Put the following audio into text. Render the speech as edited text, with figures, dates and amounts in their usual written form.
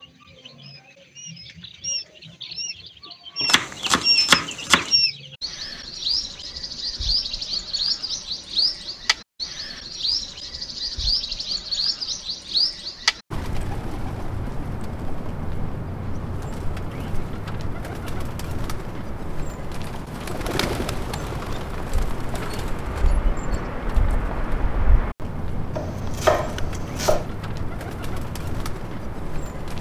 (no speech)